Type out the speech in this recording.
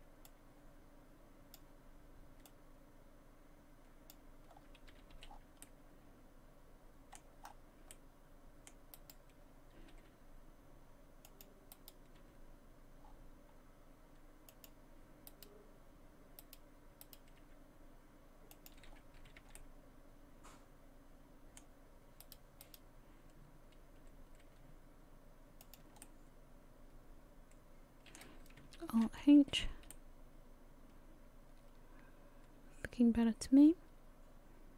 Alt H, looking better to me.